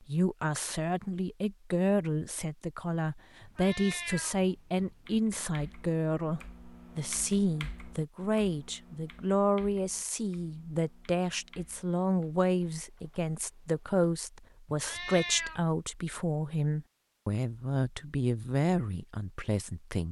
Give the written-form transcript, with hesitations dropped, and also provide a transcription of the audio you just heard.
"You are certainly a girl," said the collar. "That is to say, an inside girl. The sea, the great, the glorious sea that dashed its long waves against the coast, was stretched out before him. "Weather to be a very unpleasant thing,"